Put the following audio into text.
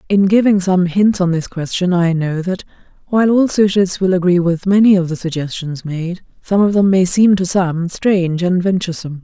In giving some hints on this question, I know that, while all Sushists will agree with many of the suggestions made, some of them may seem to some strange and venturesome.